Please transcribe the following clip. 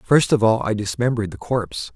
First of all, I dismembered the corpse.